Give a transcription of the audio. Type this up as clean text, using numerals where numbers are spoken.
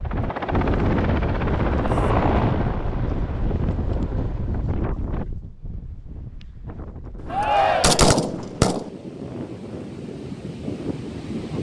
(no speech)